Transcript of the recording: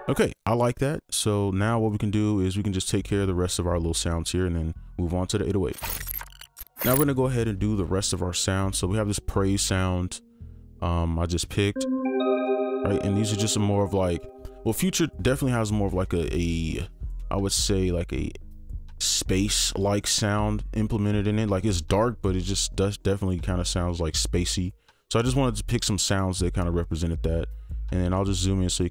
Okay, I like that. So now what we can do is we can just take care of the rest of our little sounds here and then move on to the 808. Now we're gonna go ahead and do the rest of our sounds. So we have this praise sound I just picked, right? And these are just more of like, well, Future definitely has more of like a I would say like a space like sound implemented in it. Like it's dark, but it just definitely kind of sounds like spacey. So I just wanted to pick some sounds that kind of represented that. And then I'll just zoom in so you